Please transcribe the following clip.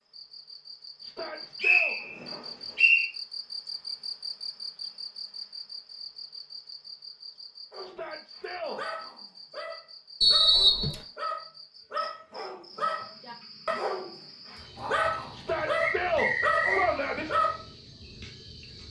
Stand still! Stand still! Stand still! Come on, Abby!